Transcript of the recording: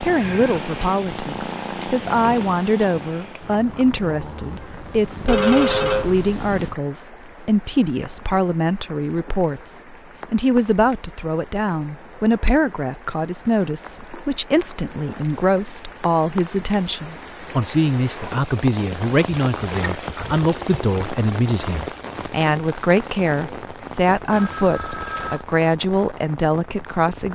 Caring little for politics, his eye wandered over, uninterested, its pugnacious leading articles and tedious parliamentary reports, and he was about to throw it down when a paragraph caught his notice, which instantly engrossed all his attention. On seeing this, the arquebusier, who recognized the ring, unlocked the door and admitted him, and with great care sat on foot a gradual and delicate cross-examination